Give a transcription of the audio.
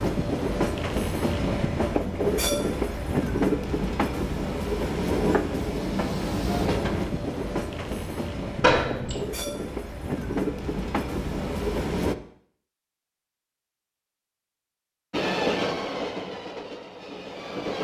(no speech)